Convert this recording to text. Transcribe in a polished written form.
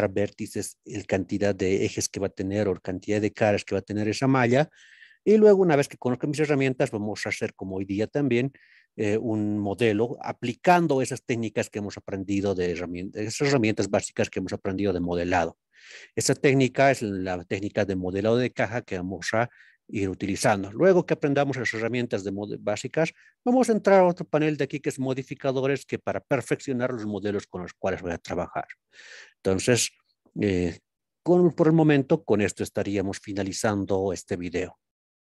vértices, la cantidad de ejes que va a tener o cantidad de caras que va a tener esa malla. Y luego, una vez que conozca mis herramientas, vamos a hacer, como hoy día también, un modelo aplicando esas técnicas que hemos aprendido esas herramientas básicas que hemos aprendido de modelado. Esa técnica es la técnica de modelado de caja que vamos a ir utilizando. Luego que aprendamos las herramientas básicas, vamos a entrar a otro panel de aquí que es modificadores, que para perfeccionar los modelos con los cuales voy a trabajar. Entonces, por el momento, con esto estaríamos finalizando este video.